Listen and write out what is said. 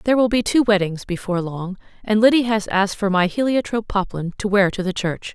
There will be 2 weddings before long, and Liddy has asked for my heliotrope poplin to wear to the church.